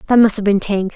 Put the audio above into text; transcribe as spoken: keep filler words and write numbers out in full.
That must have been Tink.